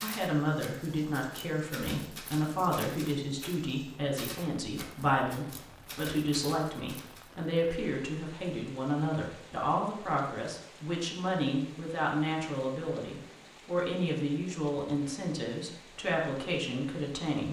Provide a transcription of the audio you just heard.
I had a mother who did not care for me, and a father who did his duty, as he fancied, by me, but who disliked me, and they appear to have hated one another. All the progress which money without natural ability, or any of the usual incentives to application could attain,